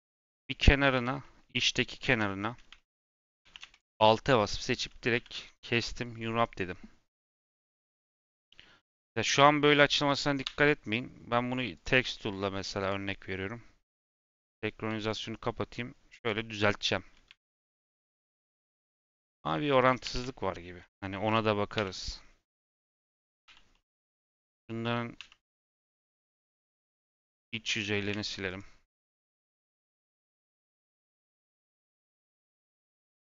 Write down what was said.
bir kenarına, içteki kenarına Alt'a basıp seçip direkt kestim. Unwrap dedim. Ya şu an böyle açılmasına dikkat etmeyin. Ben bunu text tool'la mesela örnek veriyorum. Senkronizasyonu kapatayım. Şöyle düzelteceğim. Ama bir orantısızlık var gibi. Hani ona da bakarız. Bunların iç yüzeylerini silerim.